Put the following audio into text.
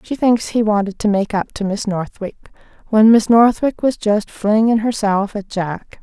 She thinks he wanted to make up to Miss Northwick, when Miss Northwick was just flinging herself at Jack.